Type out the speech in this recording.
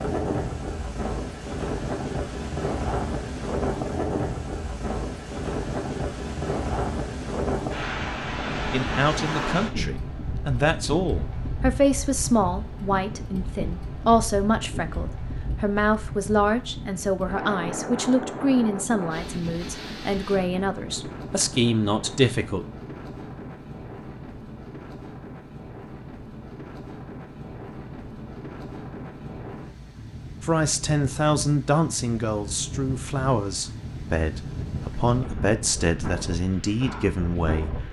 Out in the country, and that's all. Her face was small, white and thin, also much freckled. Her mouth was large, and so were her eyes, which looked green in some lights and moods, and grey in others. A scheme not difficult. Thrice 10,000 dancing girls strew flowers. Bed. Upon a bedstead that has indeed given way,